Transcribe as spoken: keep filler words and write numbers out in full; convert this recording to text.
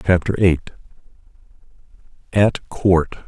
Chapter eight. At Court.